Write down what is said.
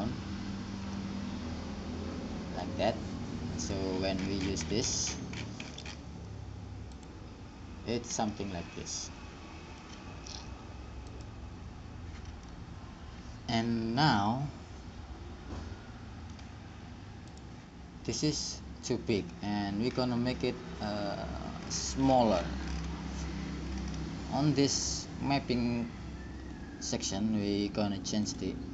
like that. So when we use this, it's something like this. And now this is too big, and we're gonna make it smaller. On this mapping section, we're gonna change the